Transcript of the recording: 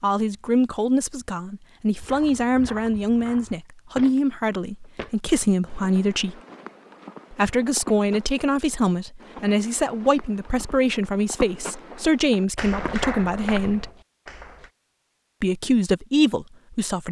All his grim coldness was gone, and he flung his arms around the young man's neck, hugging him heartily, and kissing him upon either cheek. After Gascoigne had taken off his helmet, and as he sat wiping the perspiration from his face, Sir James came up and took him by the hand. "Be accused of evil, who suffered